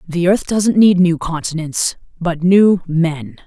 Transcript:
The Earth doesn't need new continents, but new men.